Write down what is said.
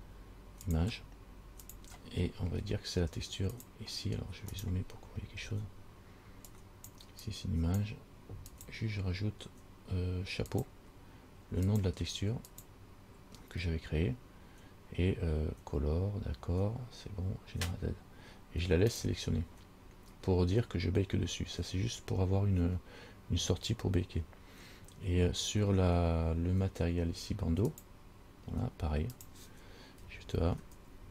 image, et on va dire que c'est la texture ici. Alors je vais zoomer pour qu'on voit quelque chose. Ici c'est une image, je rajoute chapeau, le nom de la texture que j'avais créé, et color, d'accord, c'est bon, Generate, et je la laisse sélectionner pour dire que je bake dessus. Ça c'est juste pour avoir une sortie pour baker. Et sur le matériel ici, bandeau, voilà, pareil,